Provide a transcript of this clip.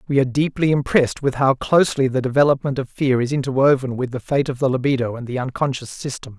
We are deeply impressed with how closely the development of fear is interwoven with the fate of the libido and the unconscious system.